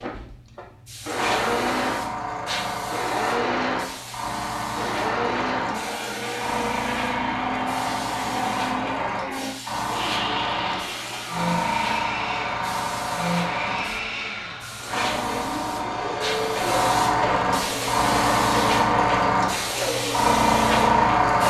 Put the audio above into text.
(no speech)